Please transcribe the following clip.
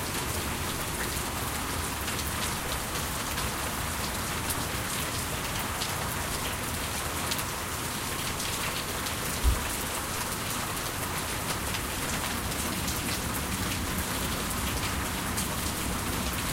(no speech)